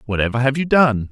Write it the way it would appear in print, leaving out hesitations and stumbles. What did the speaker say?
Whatever have you done?